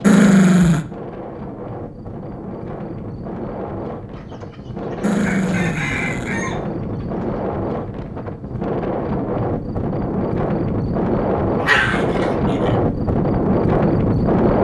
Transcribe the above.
(no speech)